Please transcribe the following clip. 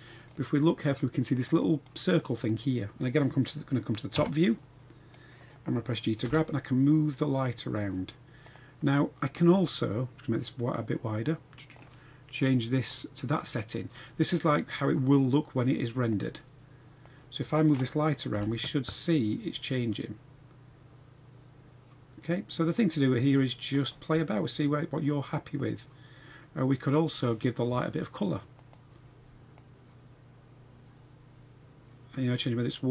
But if we look carefully, we can see this little circle thing here. And again, I'm going to come to the top view. I'm going to press G to grab, and I can move the light around. Now, I can also, just make this a bit wider, change this to that setting. This is like how it will look when it is rendered. So if I move this light around, we should see it's changing. Okay, so the thing to do here is just play about, see what you're happy with. We could also give the light a bit of colour. You know, change whether it's